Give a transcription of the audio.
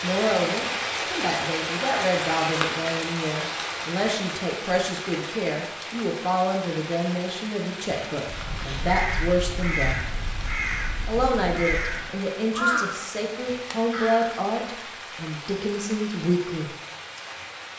Moreover, come back, baby. That red doll doesn't go anywhere. Unless you take precious good care, you will fall under the damnation of the checkbook, and that's worse than death. Alone I did it, in the interest of sacred, homebred art and Dickinson's Weekly.